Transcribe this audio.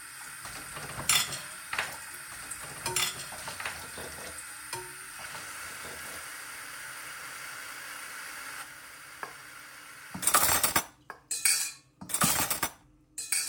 (no speech)